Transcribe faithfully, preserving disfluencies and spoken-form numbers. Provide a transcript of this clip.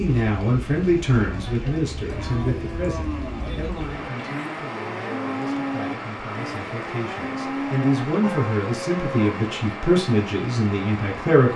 Now on friendly terms with ministers and with the President, Caroline continued to wear her aristocratic and pious affectations, and is won for her the sympathy of the chief personages in the anti-clerical